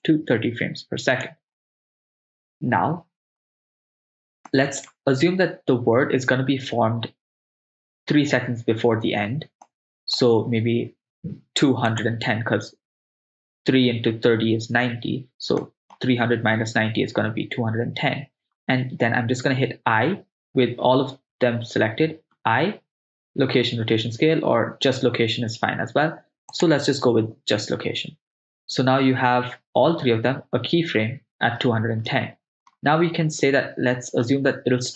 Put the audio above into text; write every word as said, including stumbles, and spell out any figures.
to thirty frames per second. Now, let's assume that the word is going to be formed three seconds before the end. So maybe two hundred ten, because three into thirty is ninety. So three hundred minus ninety is going to be two hundred ten. And then I'm just going to hit I with all of them selected. I, location rotation scale, or just location is fine as well. So let's just go with just location. So now you have all three of them, a keyframe at two hundred ten. Now we can say that, let's assume that it'll